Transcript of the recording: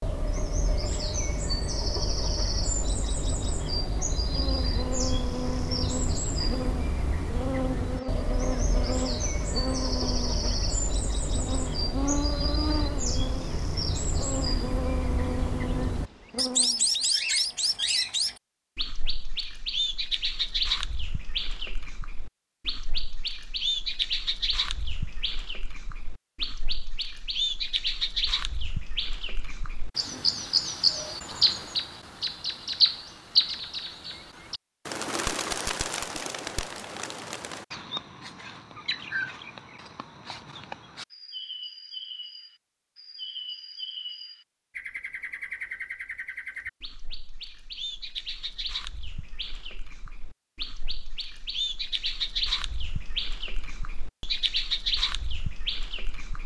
(no speech)